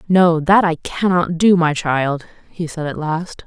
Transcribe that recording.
"No, that I cannot do, my child," he said at last.